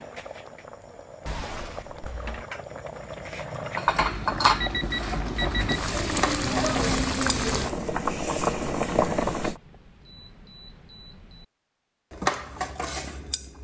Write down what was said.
(no speech)